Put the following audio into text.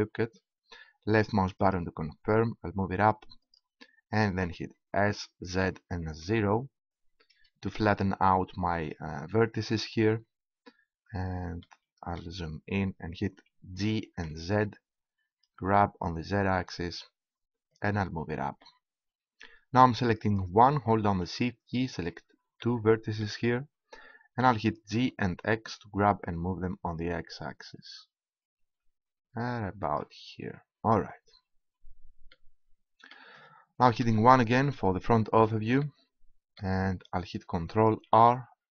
look at. Left mouse button to confirm. I'll move it up and then hit S, Z and 0 to flatten out my vertices here, and I'll zoom in and hit G and Z, grab on the Z axis, and I'll move it up. Now I'm selecting one, hold down the Shift key, select two vertices here, and I'll hit G and X to grab and move them on the X axis. About here. Alright. Now hitting 1 again for the front overview, and I'll hit Ctrl R